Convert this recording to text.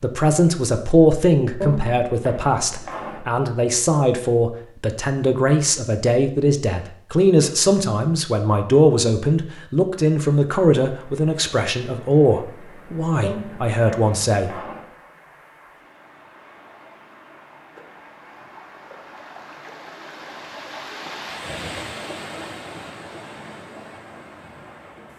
The present was a poor thing compared with the past, and they sighed for the tender grace of a day that is dead. Cleaners sometimes, when my door was opened, looked in from the corridor with an expression of awe. "Why?" I heard one say.